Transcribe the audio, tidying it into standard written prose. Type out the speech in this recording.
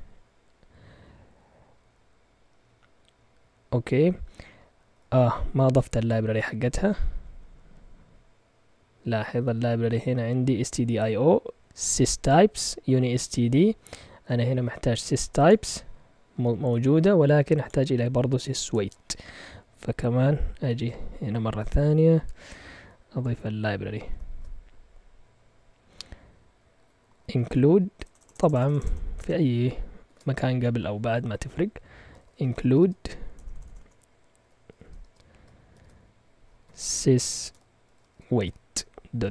اوكي ما ضفت اللايبراري حقتها. لاحظ اللايبراري هنا عندي stdio systypes unistd. انا هنا محتاج systypes موجودة، ولكن احتاج الى برضو syswait، فكمان اجي هنا مرة ثانية اضيف اللايبراري include. طبعا في اي مكان قبل او بعد ما تفرق. include syswait